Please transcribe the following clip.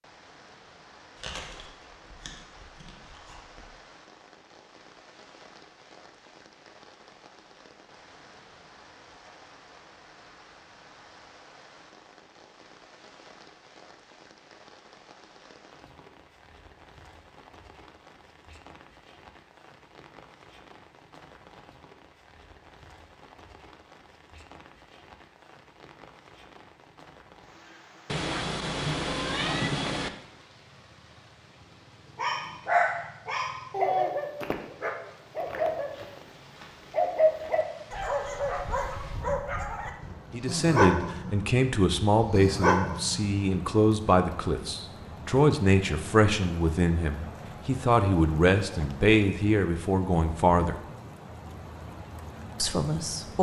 He descended and came to a small basin of sea enclosed by the cliffs. Troy's nature freshened within him. He thought he would rest and bathe here before going farther.